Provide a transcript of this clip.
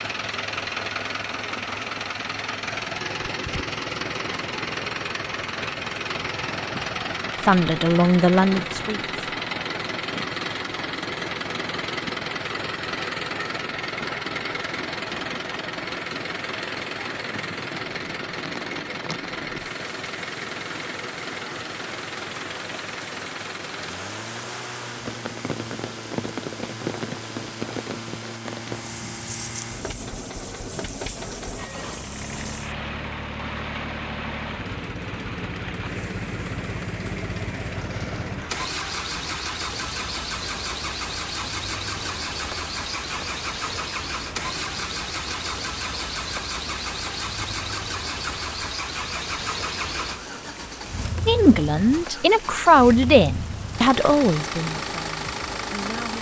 thundered along the London streets. England in a crowded inn had always been